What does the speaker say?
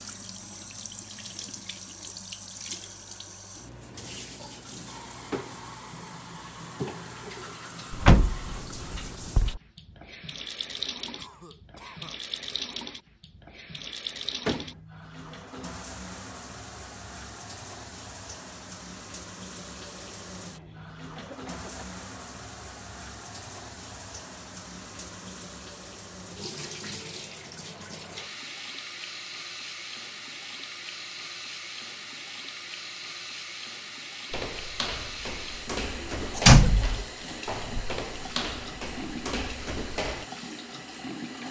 (no speech)